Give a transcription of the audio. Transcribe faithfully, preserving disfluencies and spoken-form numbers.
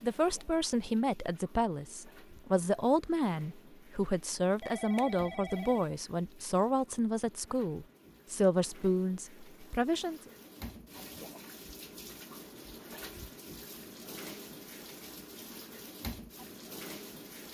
The first person he met at the palace was the old man who had served as a model for the boys when Thorvaldsen was at school. Silver spoons, provisions...